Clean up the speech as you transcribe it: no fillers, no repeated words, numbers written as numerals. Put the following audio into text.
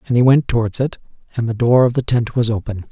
And he went towards it, and the door of the tent was open.